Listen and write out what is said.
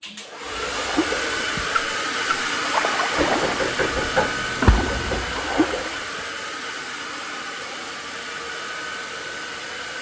(no speech)